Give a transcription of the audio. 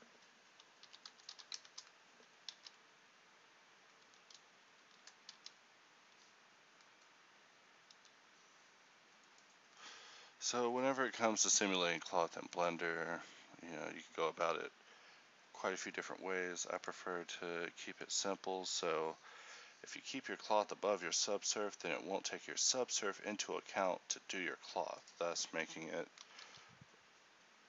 So whenever it comes to simulating cloth in Blender, you can go about it quite a few different ways. I prefer to keep it simple, so if you keep your cloth above your subsurf, then it won't take your subsurf into account to do your cloth, thus making it